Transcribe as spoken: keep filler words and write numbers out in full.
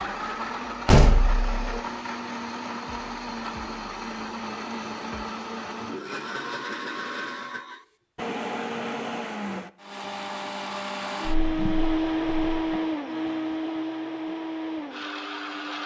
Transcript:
(no speech)